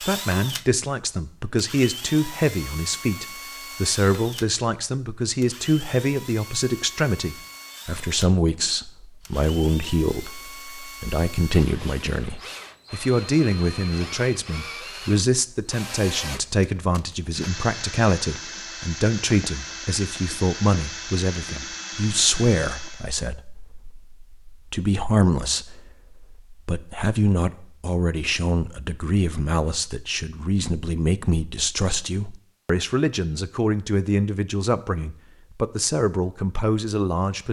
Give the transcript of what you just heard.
Batman dislikes them because he is too heavy on his feet. The Cerebral dislikes them because he is too heavy at the opposite extremity. After some weeks, my wound healed, and I continued my journey. If you are dealing with him as a tradesman, resist the temptation to take advantage of his impracticality, and don't treat him as if you thought money was everything. You swear, I said, to be harmless, but have you not already shown a degree of malice that should reasonably make me distrust you? Various religions according to the individual's upbringing, but the Cerebral composes a large